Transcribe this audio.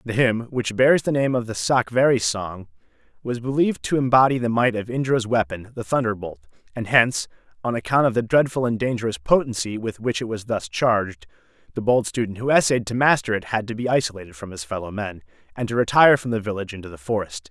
The hymn, which bears the name of the Sakvari song, was believed to embody the might of Indra's weapon, the thunderbolt, and hence, on account of the dreadful and dangerous potency with which it was thus charged, the bold student who essayed to master it had to be isolated from his fellow men, and to retire from the village into the forest.